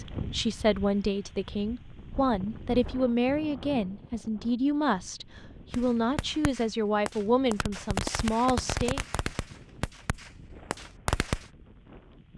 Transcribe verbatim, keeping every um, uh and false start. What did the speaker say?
she said one day to the king. "One, that if you will marry again, as indeed you must, you will not choose as your wife a woman from some small state